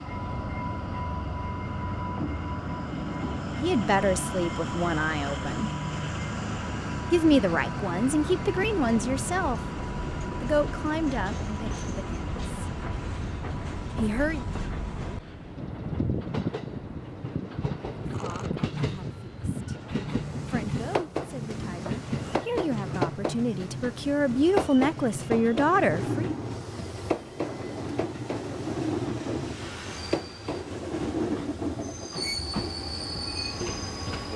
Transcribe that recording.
You'd better sleep with one eye open. Give me the ripe ones and keep the green ones yourself. The goat climbed up and picked the bananas. He hurried. Friend goat, said the tiger, here you have the opportunity to procure a beautiful necklace for your daughter.